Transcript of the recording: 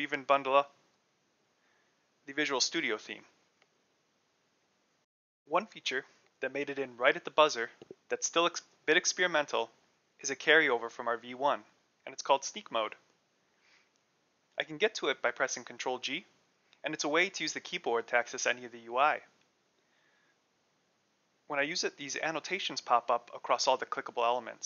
even bundle up the Visual Studio theme. One feature that made it in right at the buzzer that's still a bit experimental is a carryover from our V1, and it's called Sneak Mode. I can get to it by pressing Ctrl-G, and it's a way to use the keyboard to access any of the UI. When I use it, these annotations pop up across all the clickable elements.